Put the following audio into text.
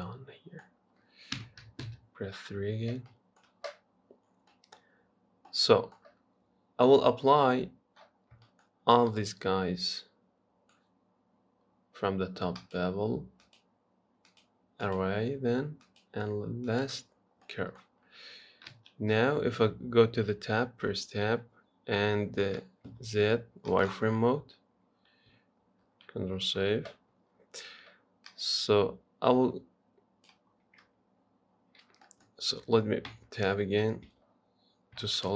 down here. Press 3 again. So I will apply all these guys from the top bevel array then, and last curve. Now if I go to the tab, press tab and Z wireframe mode, Control save. So let me tab again to solve